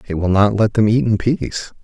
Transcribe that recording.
It will not let them eat in peace.